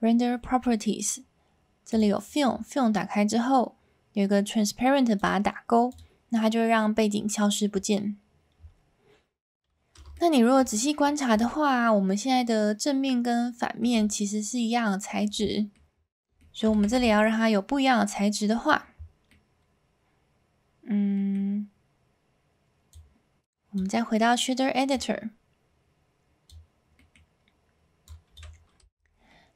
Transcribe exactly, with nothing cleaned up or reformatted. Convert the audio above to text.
Render Properties， 这里有 Film，Film 打开之后有一个 Transparent 把它打勾，那它就会让背景消失不见。那你如果仔细观察的话，我们现在的正面跟反面其实是一样的材质，所以我们这里要让它有不一样的材质的话，嗯，我们再回到 Shader Editor。